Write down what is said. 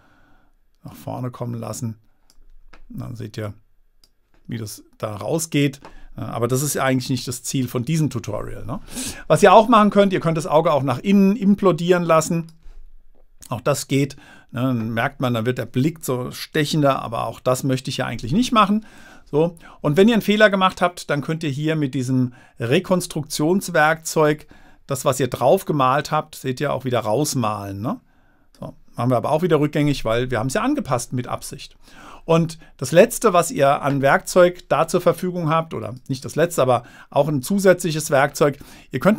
nach vorne kommen lassen. Dann seht ihr, wie das da rausgeht. Aber das ist eigentlich nicht das Ziel von diesem Tutorial, ne? Was ihr auch machen könnt, ihr könnt das Auge auch nach innen implodieren lassen. Auch das geht. Ne? Dann merkt man, dann wird der Blick so stechender, aber auch das möchte ich ja eigentlich nicht machen. So. Und wenn ihr einen Fehler gemacht habt, dann könnt ihr hier mit diesem Rekonstruktionswerkzeug das, was ihr drauf gemalt habt, seht ihr, auch wieder rausmalen. Ne? So. Machen wir aber auch wieder rückgängig, weil wir haben es ja angepasst mit Absicht. Und das Letzte, was ihr an Werkzeug da zur Verfügung habt, oder nicht das Letzte, aber auch ein zusätzliches Werkzeug, ihr könnt